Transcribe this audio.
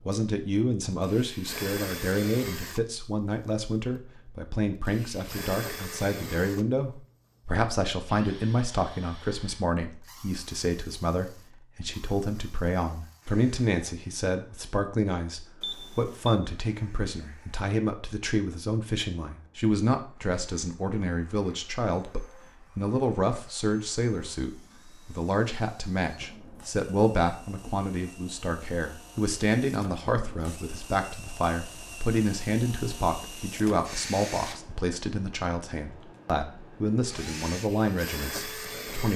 Wasn't it you and some others who scared our dairymaid into fits one night last winter by playing pranks after dark outside the dairy window? Perhaps I shall find it in my stocking on Christmas morning, he used to say to his mother, and she told him to pray on. Turning to Nancy, he said, with sparkling eyes, what fun to take him prisoner and tie him up to the tree with his own fishing line. She was not dressed as an ordinary village child, but in a little rough serge sailor suit, with a large hat to match, set well back on a quantity of loose dark hair. He was standing on the hearthrug with his back to the fire. Putting his hand into his pocket, he drew out a small box and placed it in the child's hand. Lad, who enlisted in one of the line regiments,